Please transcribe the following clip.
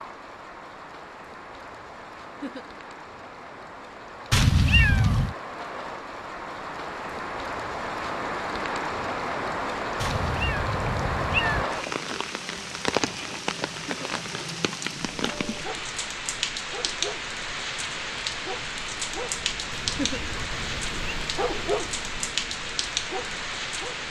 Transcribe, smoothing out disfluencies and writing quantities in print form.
(no speech)